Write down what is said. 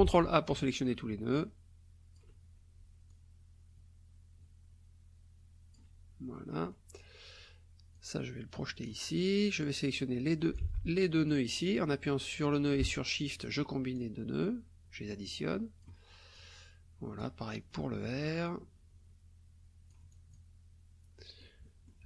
CTRL A pour sélectionner tous les nœuds. Voilà. Ça, je vais le projeter ici. Je vais sélectionner les deux nœuds ici. En appuyant sur le nœud et sur Shift, je combine les deux nœuds. Je les additionne. Voilà, pareil pour le R.